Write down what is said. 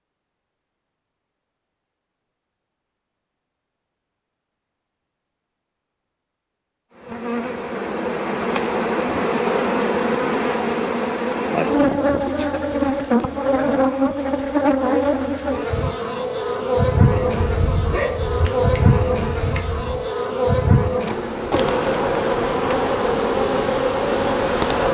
(no speech)